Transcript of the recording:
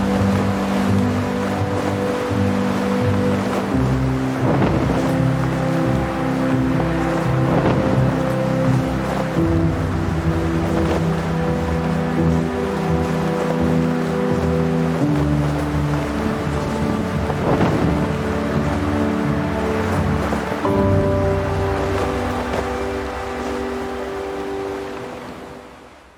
(no speech)